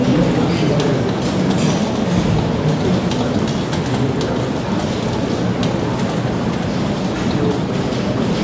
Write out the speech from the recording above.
(no speech)